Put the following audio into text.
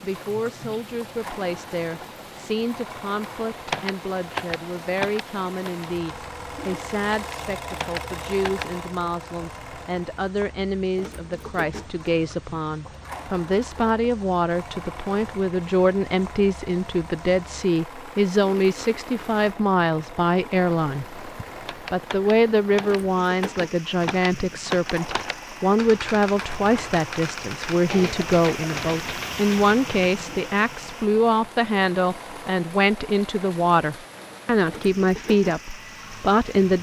before soldiers were placed there, scenes of conflict and bloodshed were very common indeed, a sad spectacle for Jews and Muslims and other enemies of the Christ to gaze upon. From this body of water to the point where the Jordan empties into the Dead Sea is only 65 miles by airline. But the way the river winds like a gigantic serpent, one would travel twice that distance were he to go in a boat. In one case, the axe flew off the handle and went into the water. I cannot keep my feet up, but in the